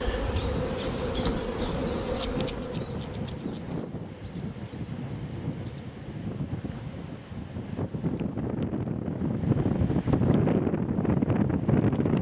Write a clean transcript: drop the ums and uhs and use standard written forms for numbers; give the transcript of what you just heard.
(no speech)